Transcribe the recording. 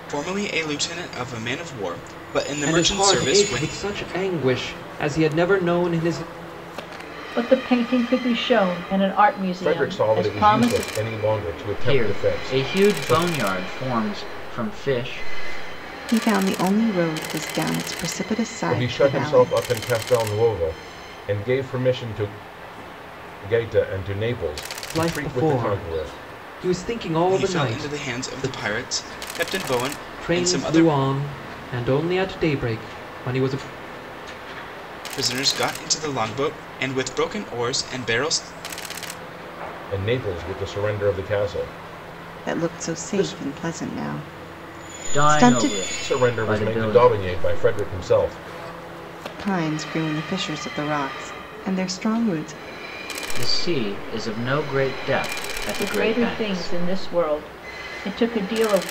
formerly a lieutenant of a man-of-war, but in the merchant service with such anguish as he had never known in his... But the painting could be shown in an art museum. Frederick saw that it was useless any longer to attempt defense. A huge boneyard forms from fish. He found the only road was down its precipitous side. He shut himself up in Castelnuovo and gave permission to Gaeta and to Naples to treat with the conqueror. He was thinking all the night. He fell into the hands of the pirates, Captain Bowen, and some other... on, and only at daybreak, when he was... Prisoners got into the longboat, and with broken oars and barrels... And Naples with the surrender of the castle. That looked so safe and pleasant now. Surrender was made to D'Aubigny by Frederick himself. Pines grew in the fissures of the rocks, and their strong roots... The sea is of no great depth at the great banks. Things in this world. It took a deal of